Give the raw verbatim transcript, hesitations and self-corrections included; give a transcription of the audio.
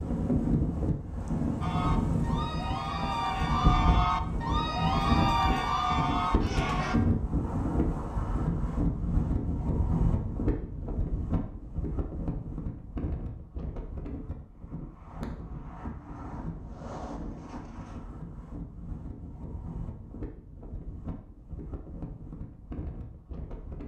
(no speech)